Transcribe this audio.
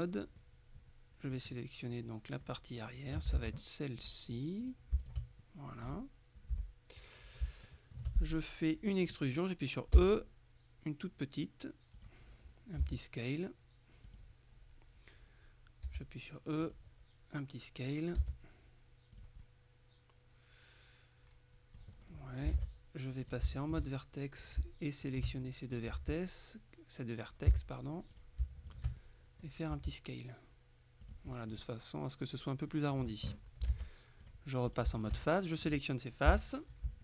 Je vais sélectionner donc la partie arrière, ça va être celle-ci. Voilà. Je fais une extrusion, j'appuie sur E, une toute petite, un petit scale. J'appuie sur E, un petit scale. Ouais. Je vais passer en mode vertex et sélectionner ces deux vertex, et faire un petit scale. Voilà, de façon à ce que ce soit un peu plus arrondi. Je repasse en mode face, je sélectionne ces faces.